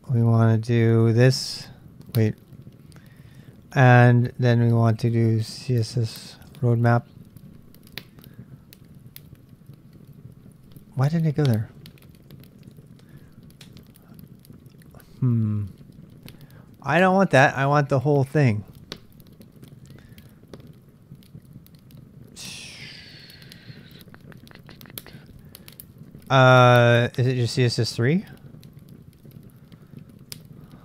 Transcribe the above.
we want to do this. Wait. And then we want to do CSS roadmap. Why didn't it go there? I don't want that. I want the whole thing. Is it just CSS3?